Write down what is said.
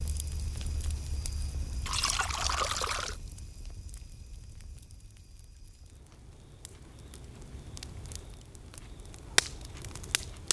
(no speech)